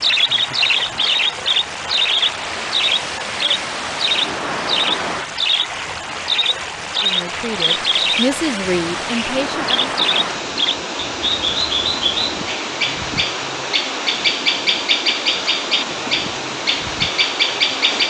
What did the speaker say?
Treated. Mrs. Reed, impatient of